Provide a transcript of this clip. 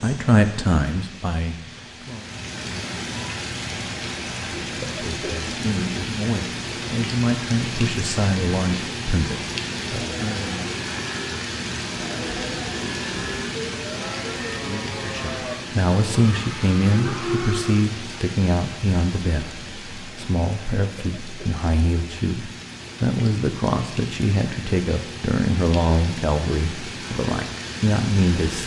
I try at times by and you might try to push aside a large pendant. Now as soon as she came in, she perceived sticking out beyond the bed a small pair of feet in high-heeled shoes. That was the cross that she had to take up during her long Calvary of the life. I do not mean this